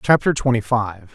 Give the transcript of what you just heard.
Chapter 25.